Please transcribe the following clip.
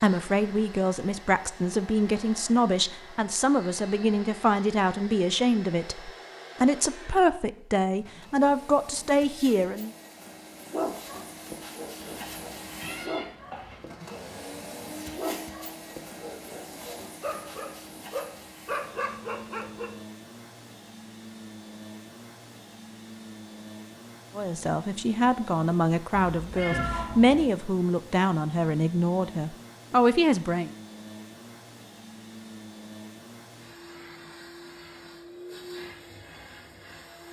I'm afraid we girls at Miss Braxton's have been getting snobbish, and some of us are beginning to find it out and be ashamed of it. And it's a perfect day, and I've got to stay here and... herself if she had gone among a crowd of girls, many of whom looked down on her and ignored her. Oh, if he has brain.